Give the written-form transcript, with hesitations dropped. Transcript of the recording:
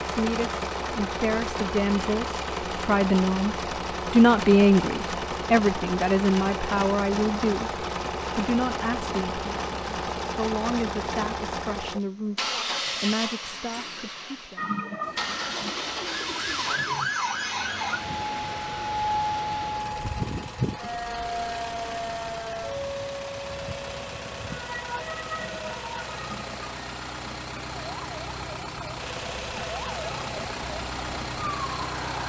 "Sweetest and fairest of damsels," cried the gnome, "do not be angry. Everything that is in my power I will do. But do not ask me again. So long as the sap is fresh in the roots, the magic staff could keep them."